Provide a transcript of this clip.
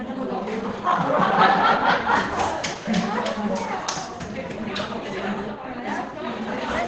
(no speech)